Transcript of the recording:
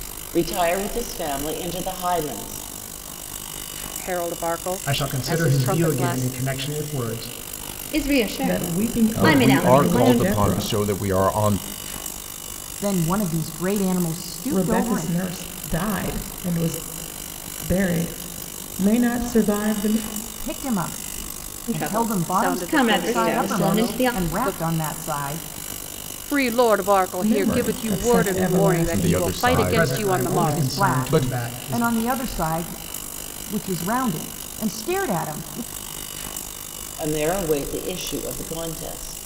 retire with his family into the Highlands. Harold of Arkle. I shall consider his view again in connection with words. Is reassured. We are called upon to show that we are on. Then one of these great animals stooped over. Rebecca's nurse died and was buried. May not survive the. Picked him up and held him bottoms side uppermost and wrapped on that side. Free Lord of Arkle here giveth you word and warning that he will fight against you on the morrow. But and on the other side, which was rounded, and stared at him. And there await the issue of the contest.